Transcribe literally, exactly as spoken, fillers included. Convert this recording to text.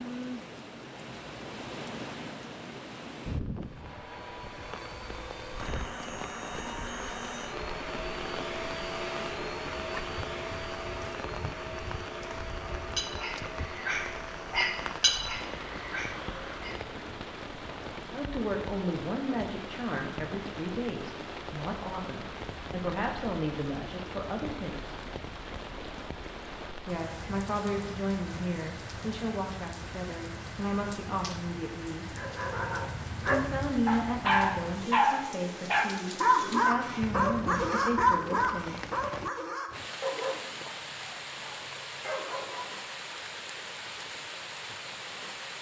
Mm, Try to work only one magic charm every three days, not often, and perhaps I'll need the magic for other things. Yes, my father is to join me here. We shall walk back together, and I must be off immediately. So Philomena and I go into a cafe for tea and ask the managers if they service Tim.